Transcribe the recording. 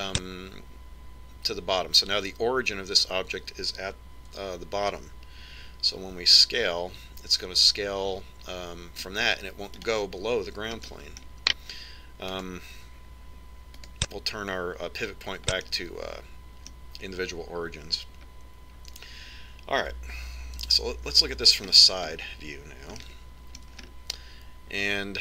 bottom. So now the origin of this object is at the bottom. So when we scale, it's going to scale from that, and it won't go below the ground plane. We'll turn our pivot point back to individual origins. Alright, so let's look at this from the side view now. And